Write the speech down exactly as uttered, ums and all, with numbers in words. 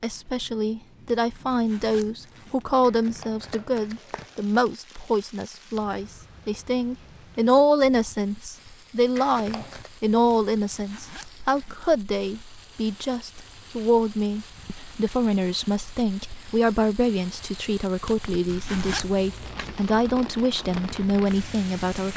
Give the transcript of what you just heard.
Especially did I find those who call themselves the good the most poisonous flies. They sting in all innocence. They lie in all innocence. How could they be just toward me? The foreigners must think we are barbarians to treat our court ladies in this way, and I don't wish them to know anything about our